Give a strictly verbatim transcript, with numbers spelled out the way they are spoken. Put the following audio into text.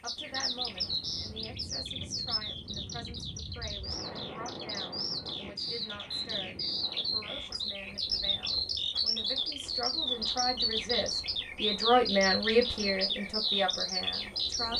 Up to that moment, in the excess of his triumph in the presence of the prey which had been brought down and which did not stir, the ferocious man had prevailed. When the victim struggled and tried to resist, the adroit man reappeared and took the upper hand. Trust